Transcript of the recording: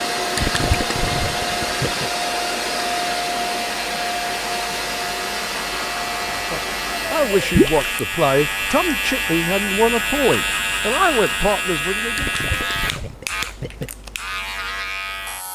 I wish you'd watched the play. Tom Chipley hadn't won a point, and I went partners with him.